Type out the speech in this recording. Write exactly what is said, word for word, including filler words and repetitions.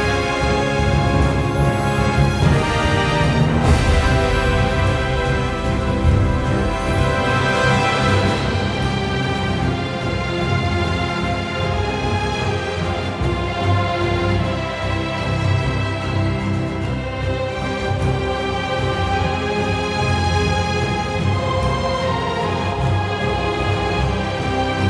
(no speech)